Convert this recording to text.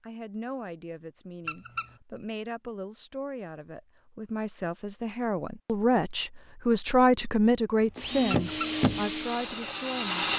I had no idea of its meaning, but made up a little story out of it, with myself as the heroine. A wretch who has tried to commit a great sin. I've tried to destroy him.